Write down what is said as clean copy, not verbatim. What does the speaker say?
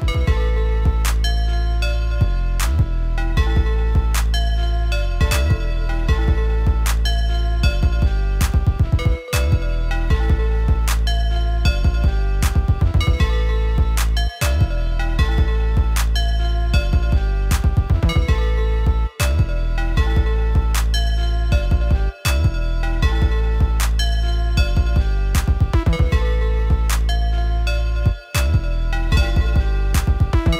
(no speech)